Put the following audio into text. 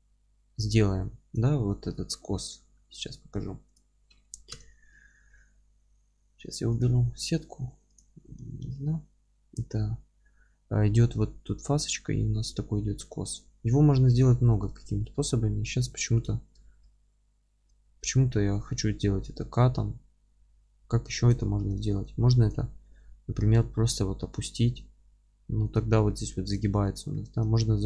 сделаем, да, вот этот скос. Сейчас покажу. Сейчас я уберу сетку. Да. Это идет вот тут фасочка, и у нас такой идет скос. Его можно сделать много какими способами. Сейчас почему-то я хочу сделать это катом. Как еще это можно сделать? Можно это, например, просто вот опустить. Ну тогда вот здесь вот загибается у нас, да? Можно